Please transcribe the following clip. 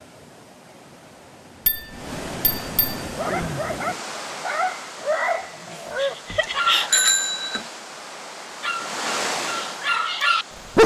(no speech)